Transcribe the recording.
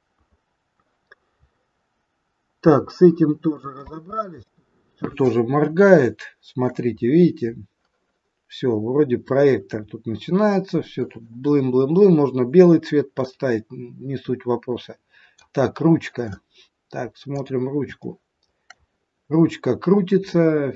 Так, с этим тоже разобрались. Все тоже моргает. Смотрите, видите? Все, вроде проектор тут начинается. Все тут блым-блым-блым. Можно белый цвет поставить. Не суть вопроса. Так, ручка. Так, смотрим ручку. Ручка крутится.